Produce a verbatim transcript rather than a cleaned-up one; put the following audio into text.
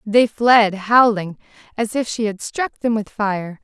They fled, howling, as if she had struck them with fire.